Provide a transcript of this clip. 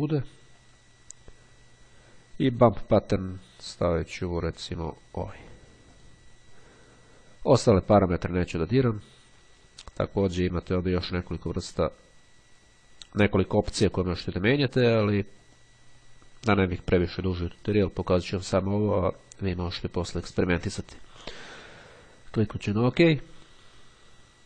I bump pattern stavit ću recimo ovaj. Ostale parametre neću da diram. Također imate ovdje još nekoliko opcija koje možete da menjate, ali da ne bih previše dužio tutorial, pokazat ću vam samo ovo, a vi možete posle eksperimentisati. Kliknut ću na OK.